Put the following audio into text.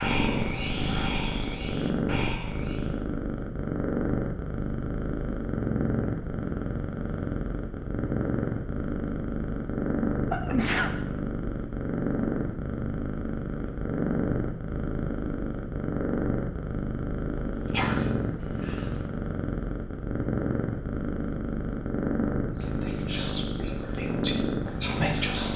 It's un